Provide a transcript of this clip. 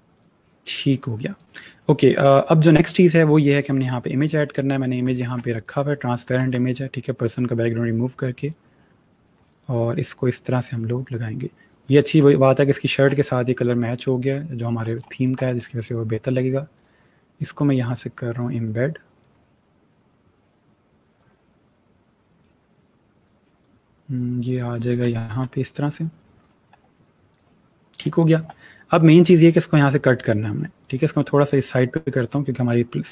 ठीक हो गया। ओके, अब जो नेक्स्ट चीज़ है वो ये है कि हमने यहाँ पे इमेज ऐड करना है। मैंने इमेज यहाँ पे रखा हुआ है, ट्रांसपेरेंट इमेज है, ठीक है, पर्सन का बैकग्राउंड रिमूव करके, और इसको इस तरह से हम लोग लगाएंगे। ये अच्छी बात है कि इसकी शर्ट के साथ ये कलर मैच हो गया जो हमारे थीम का है, जिसकी वजह से वो बेहतर लगेगा। इसको मैं यहाँ से कर रहा हूँ एम्बेड, ये आ जाएगा यहाँ पे इस तरह से, ठीक हो गया। अब मेन चीज़ ये कि इसको यहाँ से कट करना है हमने, ठीक है। इसको मैं थोड़ा सा इस साइड पे करता हूँ क्योंकि हमारी